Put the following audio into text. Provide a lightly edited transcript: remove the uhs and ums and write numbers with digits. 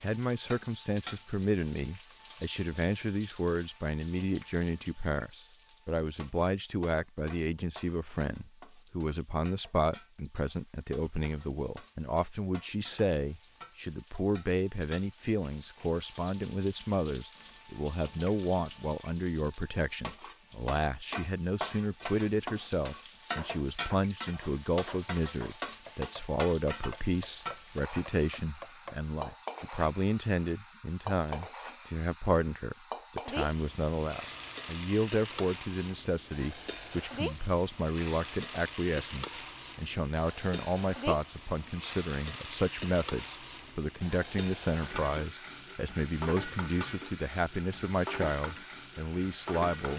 Had my circumstances permitted me, I should have answered these words by an immediate journey to Paris, but I was obliged to act by the agency of a friend, who was upon the spot and present at the opening of the will. And often would she say, should the poor babe have any feelings correspondent with its mother's, it will have no want while under your protection. Alas, she had no sooner quitted it herself than she was plunged into a gulf of misery that swallowed up her peace, reputation, and life. She probably intended, in time, to have pardoned her, but time was not allowed. I yield therefore to the necessity which compels my reluctant acquiescence, and shall now turn all my thoughts upon considering of such methods for the conducting this enterprise as may be most conducive to the happiness of my child, and least liable